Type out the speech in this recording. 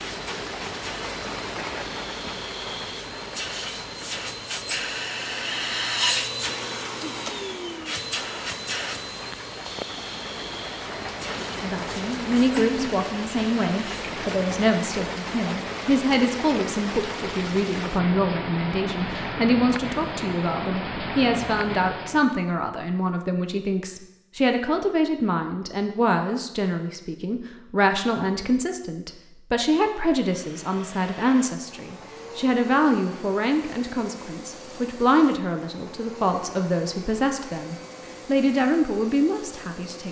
Many groups walk in the same way, but there is no mistaking him. His head is full of some books that he's reading upon your recommendation, and he wants to talk to you about them. He has found out something or other in one of them which he thinks she had a cultivated mind, and was, generally speaking, rational and consistent. But she had prejudices on the side of ancestry. She had a value for rank and consequence, which blinded her a little to the faults of those who possessed them. Lady Dalrymple would be most happy to take